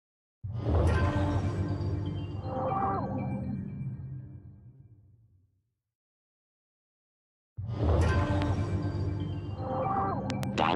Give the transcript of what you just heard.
(no speech)